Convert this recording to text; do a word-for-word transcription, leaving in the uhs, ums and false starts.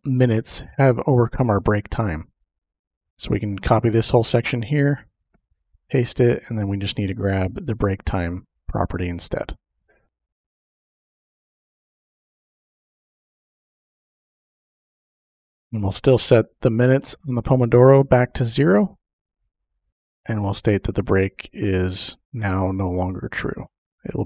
minutes have overcome our break time. So we can copy this whole section here, paste it, and then we just need to grab the break time property instead. And we'll still set the minutes on the Pomodoro back to zero. And we'll state that the break is now no longer true.